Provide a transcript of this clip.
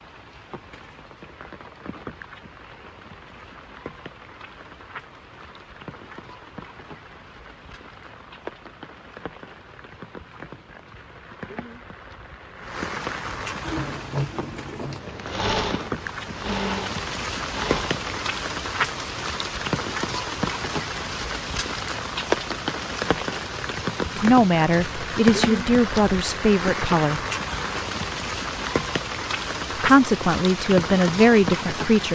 No matter, it is your dear brother's favorite color. Consequently, to have been a very different creature